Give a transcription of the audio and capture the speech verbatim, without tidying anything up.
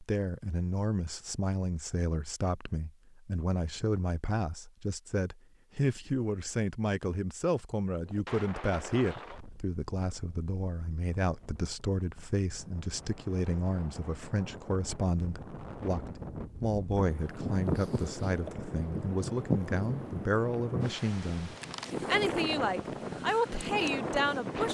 There, an enormous, smiling sailor stopped me, and when I showed my pass, just said, "If you were Saint Michael himself, comrade, you couldn't pass here." Through the glass of the door, I made out the distorted face and gesticulating arms of a French correspondent. Locked. A small boy had climbed up the side of the thing and was looking down the barrel of a machine gun. "Anything you like. I will pay you down a bushel